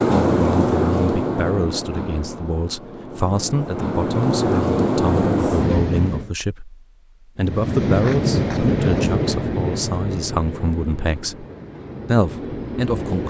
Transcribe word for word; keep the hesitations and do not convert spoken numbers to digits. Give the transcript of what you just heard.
Long big barrels stood against the walls, fastened at the bottom so they would tumble with the rolling of the ship, and above the barrels water jugs of all sizes hung from wooden pegs. Delve, and of